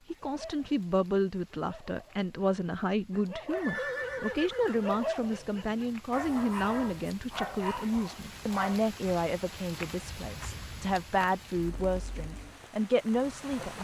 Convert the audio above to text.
He constantly bubbled with laughter and was in a high good humor, occasional remarks from his companion causing him now and again to chuckle with amusement. In my neck ere I ever came to this place, to have bad food, worse drink, and get no sleep at